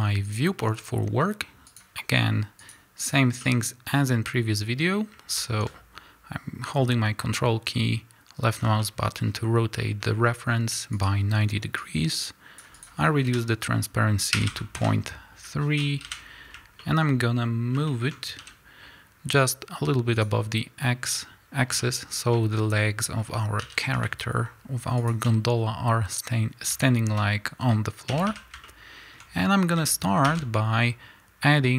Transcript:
my viewport for work. Again, same things as in previous video. So I'm holding my control key, left mouse button to rotate the reference by 90 degrees. I reduce the transparency to 0.3 and I'm gonna move it just a little bit above the x-axis, so the legs of our character, of our gondola, are standing like on the floor. And I'm gonna start by adding